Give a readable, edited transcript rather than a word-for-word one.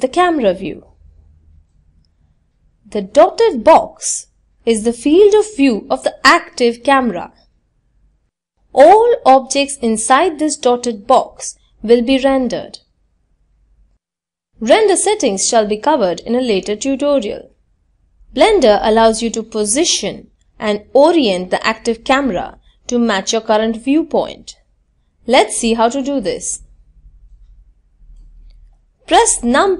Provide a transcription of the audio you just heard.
the camera view. The dotted box is the field of view of the active camera. All objects inside this dotted box will be rendered. Render settings shall be covered in a later tutorial. Blender allows you to position and orient the active camera to match your current viewpoint. Let's see how to do this. Press numpad